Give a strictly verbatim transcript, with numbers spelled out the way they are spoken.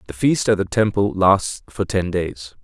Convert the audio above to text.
The feast at the temple lasts for ten days.